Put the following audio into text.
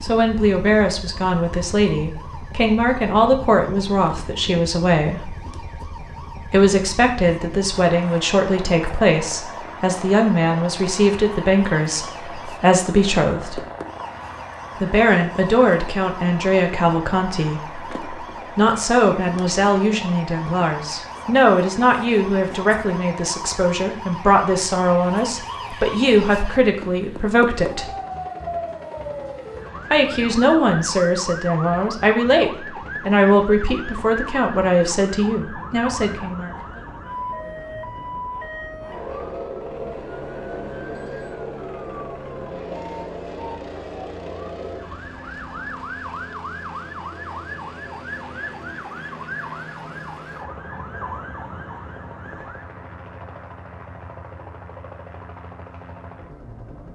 So when Bleoberis was gone with this lady, King Mark and all the court was wroth that she was away. It was expected that this wedding would shortly take place, as the young man was received at the bankers as the betrothed. The Baron adored Count Andrea Cavalcanti. Not so Mademoiselle Eugenie Danglars. No, it is not you who have directly made this exposure and brought this sorrow on us, but you have critically provoked it. I accuse no one, sir, said Danglars. I relate, and I will repeat before the Count what I have said to you. Now, said King Mark.